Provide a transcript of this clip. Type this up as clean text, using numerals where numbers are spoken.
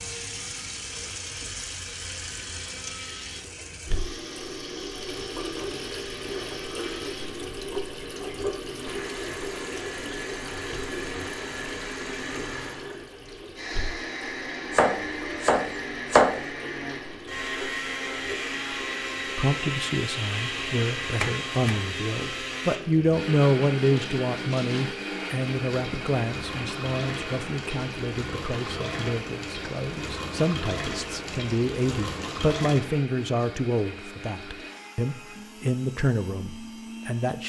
Prompted suicide, you're better unrevealed. But you don't know what it is to want money, and with a rapid glance, Miss Lawrence roughly calculated the price of Mildred's clothes. Some typists can do 80, but my fingers are too old for that. In the Turner room, and that